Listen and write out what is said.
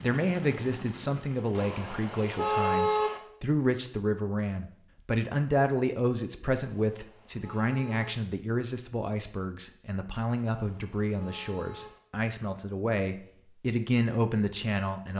There may have existed something of a lake in pre-glacial times, through which the river ran, but it undoubtedly owes its present width to the grinding action of the irresistible icebergs and the piling up of debris on the shores. Ice melted away, it again opened the channel and